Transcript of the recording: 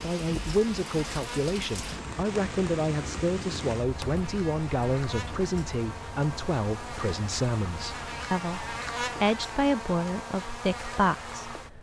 By a whimsical calculation, I reckoned that I had still to swallow 21 gallons of prison tea and 12 prison sermons. Level, edged by a border of thick box.